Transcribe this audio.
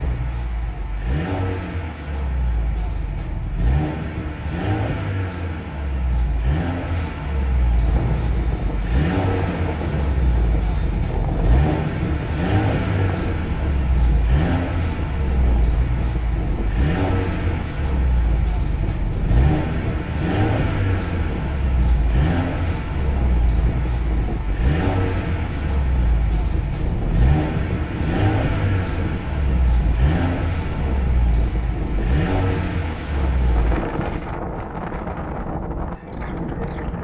(no speech)